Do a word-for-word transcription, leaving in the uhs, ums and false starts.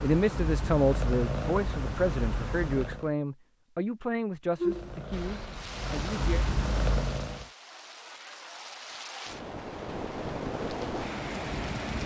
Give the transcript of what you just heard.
In the midst of this tumult, the voice of the president was heard to exclaim, "Are you playing with justice, accused? Are you here?"